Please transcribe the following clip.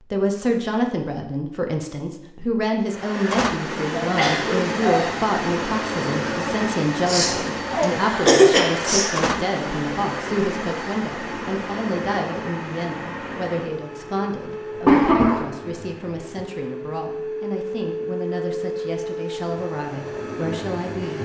There was Sir Jonathan Brandon, for instance, who ran his own nephew through the lines in a duel fought in a paroxysm of sentient jealousy, and afterwards shot his patron dead from the box through his coach window, and finally died in Vienna, whether he had absconded, of a fire thrust received from a sentry in a brawl. And I think, when another such yesterday shall have arrived, where shall I be?